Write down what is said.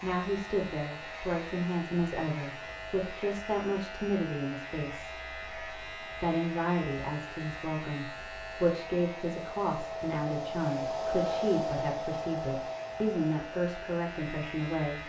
Now he stood there, bright and handsome as ever, with just that much timidity in his face, that anxiety as to his welcome, which gave to the cost an added charm, could she but have perceived it, easing that first correct impression away.